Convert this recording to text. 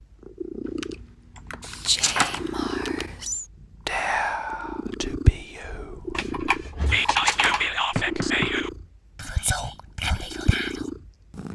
J-Mars. Dare to be you.